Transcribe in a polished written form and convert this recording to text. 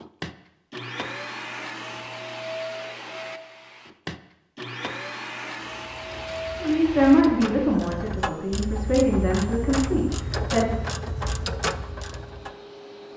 There might be little more difficulty in persuading them to complete that